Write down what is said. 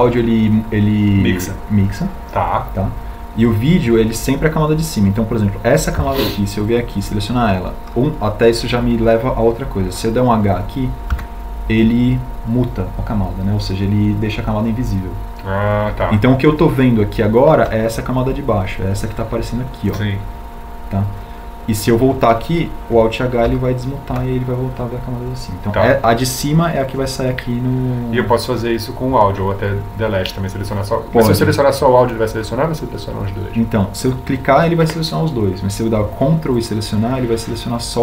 O áudio ele mixa. Tá. E o vídeo, ele sempre é a camada de cima. Então, por exemplo, essa camada aqui, se eu vier aqui, selecionar ela, até isso já me leva a outra coisa. Se eu der um H aqui, ele muta a camada, né? Ou seja, ele deixa a camada invisível. Tá. Então o que eu tô vendo aqui agora é essa camada de baixo, é essa que tá aparecendo aqui, ó. Sim. Tá? E se eu voltar aqui, o Alt H ele vai desmutar e ele vai voltar a ver a camada de cima. Então a de cima é a que vai sair aqui no... E eu posso fazer isso com o áudio, ou até delete também, selecionar só... Mas se eu selecionar só o áudio, ele vai selecionar ou você seleciona os dois? Então, se eu clicar, ele vai selecionar os dois. Mas se eu dar Ctrl e selecionar, ele vai selecionar só